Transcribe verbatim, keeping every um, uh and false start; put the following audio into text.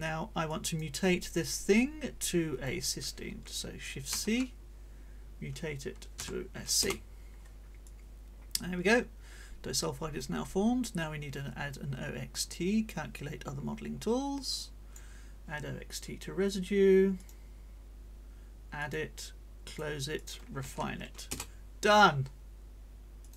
Now I want to mutate this thing to a cysteine, so Shift C, mutate it to S C. There we go. Disulfide is now formed. Now we need to add an O X T, calculate other modelling tools, add O X T to residue, add it, close it, refine it. Done!